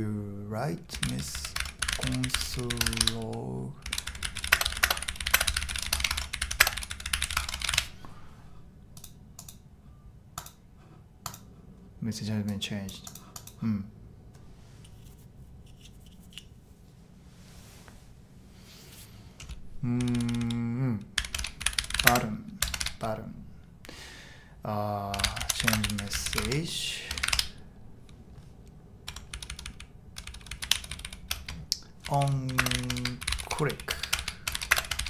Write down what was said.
write miss console log message has been changed. Button. Change message. On click.